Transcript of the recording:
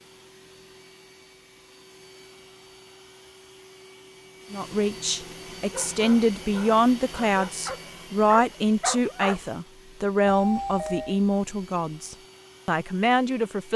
Not reach extended beyond the clouds, right into Aether, the realm of the immortal gods. I command you to fulfill